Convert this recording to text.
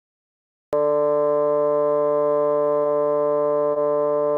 (no speech)